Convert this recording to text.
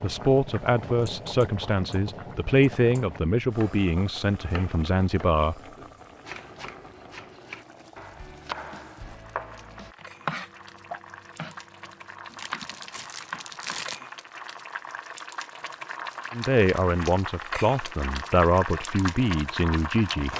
the sport of adverse circumstances, the plaything of the miserable beings sent to him from Zanzibar. They are in want of cloth, and there are but few beads in Ujiji.